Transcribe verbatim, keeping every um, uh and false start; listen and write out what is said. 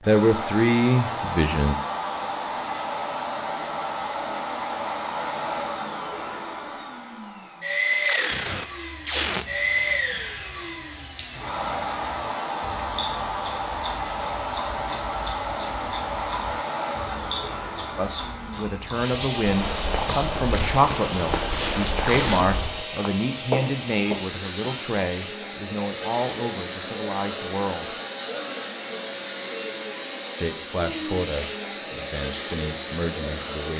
There were three visions. With a turn of the wind comes from a chocolate milk, whose trademark of a neat-handed maid with her little tray is known all over the civilized world. Jake flashed toward us, and vanished beneath, merging into the